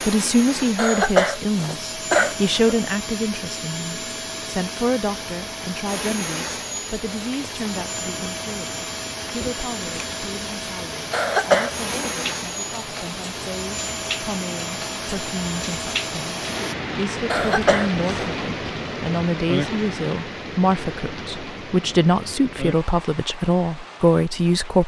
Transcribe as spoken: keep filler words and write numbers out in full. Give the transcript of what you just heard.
But as soon as he heard of his illness, he showed an active interest in him, sent for a doctor, and tried remedies, but the disease turned out to be incurable. Peter Palmer paid him salary, almost the whole of it never got spent on clothes, pomade, perfumes, and such things. These fits were becoming more frequent, and on the days he was ill, Marfa cooked, which did not suit Fyodor Pavlovich at all. Gory to use corporal